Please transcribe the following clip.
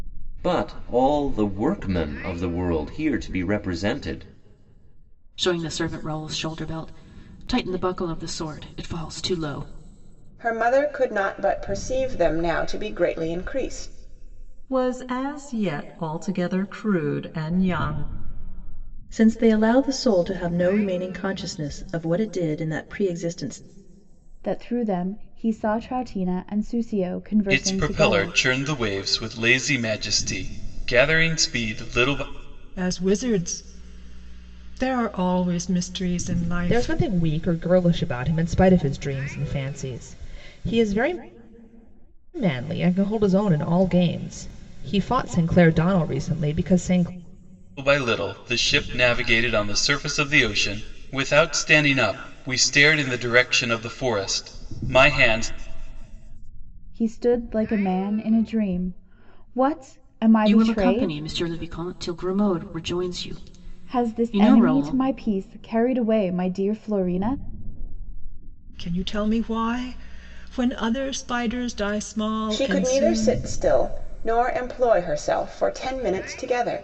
but all the workmen of the world here to be represented. Showing the servant Raoul's shoulder belt. Tighten the buckle of the sword. It falls too low. Her mother could not but perceive them now to be greatly increased. Was as yet altogether crude and young. Since they allow the soul to have no remaining consciousness of what it did in that pre-existence. That through them he saw Troutina and Soussio conversing together. Its propeller churned the waves with lazy majesty, gathering speed little by... As wizards, there are always mysteries in life. There's nothing weak or girlish about him in spite of his dreams and fancies. He is very manly and can hold his own in all games. He fought St. Clair Donnell recently because St. Clair... Little by little, the ship navigated on the surface of the ocean. Without standing up, we stared in the direction of the forest. My hands... He stood like a man in a dream. What? Am I betrayed? You will accompany Monsieur le Vicomte till Grimaud rejoins you. Has this enemy to my peace carried away my dear Florina? Can you tell me why? When other spiders die small... She could neither sit still, nor employ herself for 10 minutes together.